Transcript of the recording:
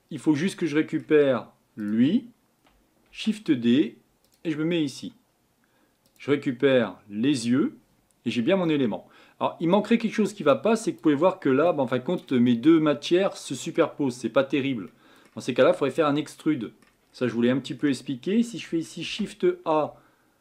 Il faut juste que je récupère lui, Shift D, et je me mets ici. Je récupère les yeux, et j'ai bien mon élément. Alors, il manquerait quelque chose qui ne va pas, c'est que vous pouvez voir que là, en fin de compte, mes deux matières se superposent. C'est pas terrible. Dans ces cas-là, il faudrait faire un extrude. Ça, je voulais un petit peu expliquer. Si je fais ici Shift A,